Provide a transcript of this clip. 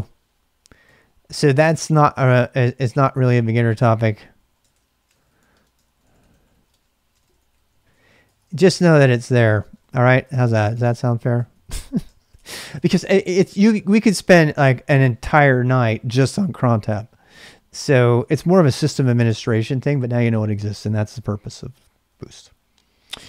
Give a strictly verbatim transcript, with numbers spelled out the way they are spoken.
So that's not a, it's not really a beginner topic. Just know that it's there. All right. How's that? Does that sound fair? Because it, it's you. We could spend like an entire night just on cron tab. So it's more of a system administration thing, but now you know it exists, and that's the purpose of Boost.